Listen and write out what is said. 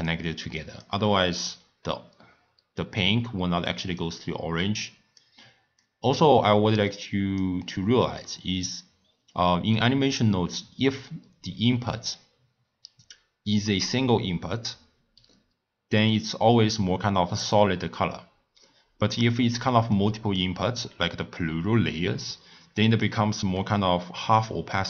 negative together. Otherwise, the pink will not actually go through orange. Also, I would like to realize is in animation nodes, if the input is a single input, then it's always more kind of a solid color. But if it's kind of multiple inputs, like the plural layers, then it becomes more kind of half opaque